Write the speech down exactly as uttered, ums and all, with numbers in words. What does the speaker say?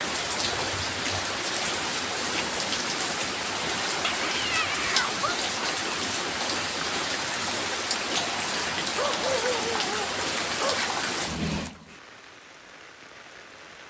(no speech)